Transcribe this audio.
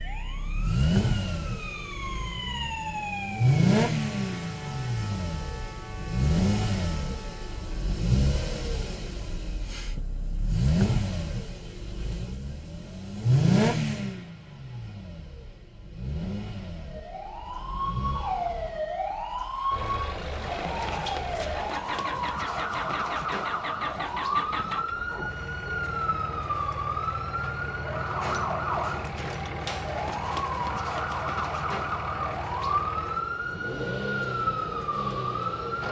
(no speech)